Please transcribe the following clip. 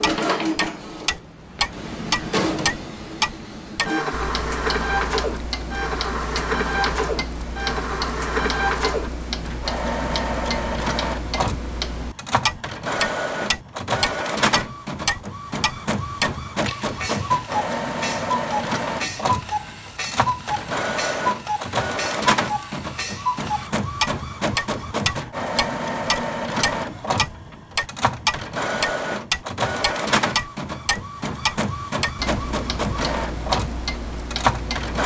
(no speech)